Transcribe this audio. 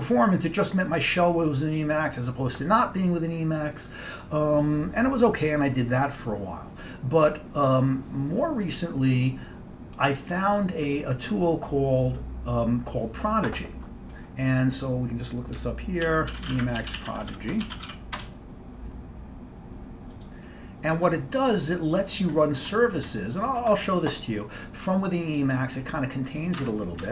performance, it just meant my shell was in Emacs as opposed to not being within Emacs, and it was okay, and I did that for a while. But more recently, I found a tool called Prodigy, and so we can just look this up here, Emacs Prodigy. And what it does, it lets you run services, and I'll show this to you, from within Emacs. It kind of contains it a little bit.